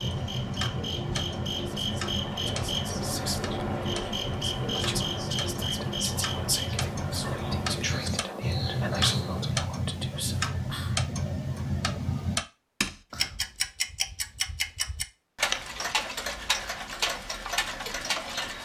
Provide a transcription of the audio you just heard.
(no speech)